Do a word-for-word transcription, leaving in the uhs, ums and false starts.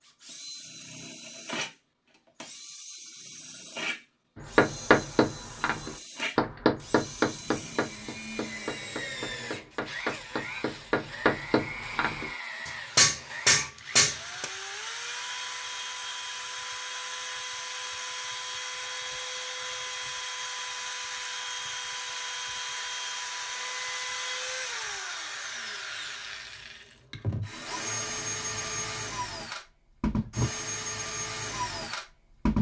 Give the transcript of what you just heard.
(no speech)